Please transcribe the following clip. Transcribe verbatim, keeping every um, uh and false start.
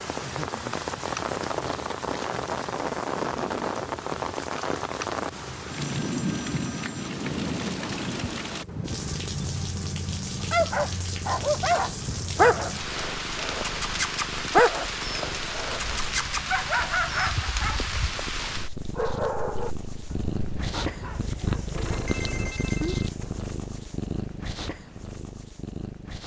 (no speech)